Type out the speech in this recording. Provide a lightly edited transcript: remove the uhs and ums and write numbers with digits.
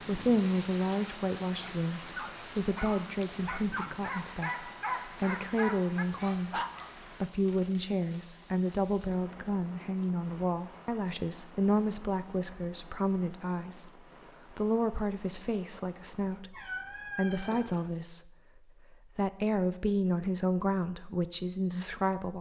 Within was a large whitewashed room, with a bed draped in painted cotton stuff, and a cradle in one corner, a few wooden chairs, and a double-barreled gun hanging on the wall. Eyelashes, enormous black whiskers, prominent eyes, the lower part of his face like a snout, and besides all this, that air of being on his own ground, which is indescribable.